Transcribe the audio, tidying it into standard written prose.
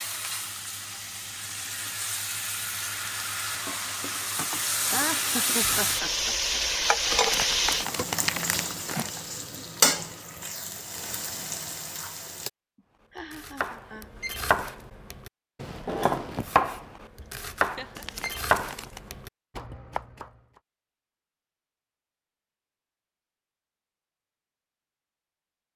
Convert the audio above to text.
(no speech)